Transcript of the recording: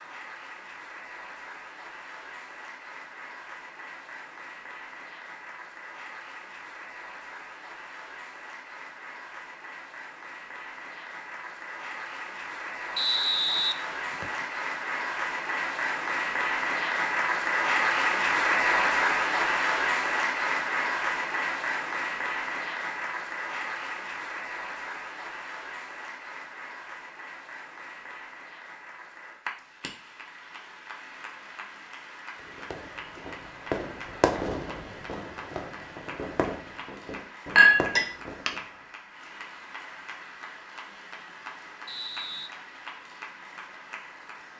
(no speech)